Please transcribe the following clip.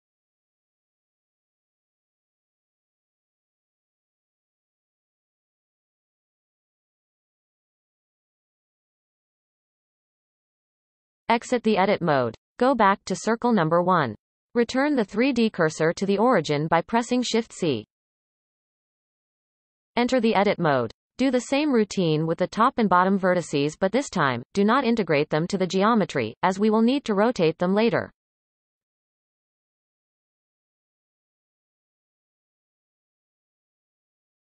Exit the edit mode. Go back to circle number 1. Return the 3D cursor to the origin by pressing Shift-C. Enter the edit mode. Do the same routine with the top and bottom vertices, but this time, do not integrate them to the geometry, as we will need to rotate them later.